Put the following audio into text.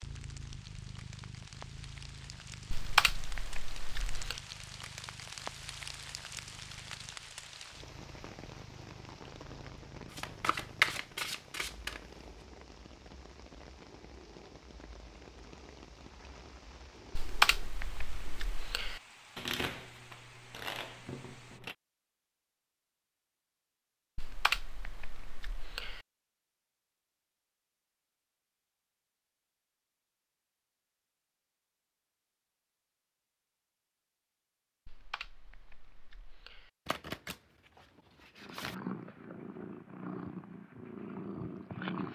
(no speech)